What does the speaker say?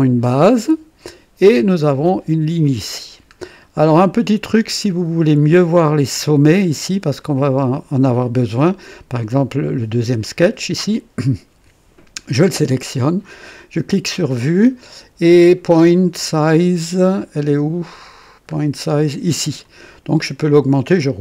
une base et nous avons une ligne ici. Alors un petit truc, si vous voulez mieux voir les sommets ici, parce qu'on va en avoir besoin, par exemple le deuxième sketch ici, je le sélectionne, je clique sur vue et point size, elle est où? Point size ici. Donc je peux l'augmenter, je